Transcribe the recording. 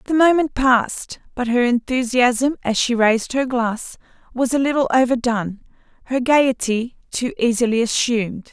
The moment passed, but her enthusiasm as she raised her glass was a little overdone, her gaiety too easily assumed.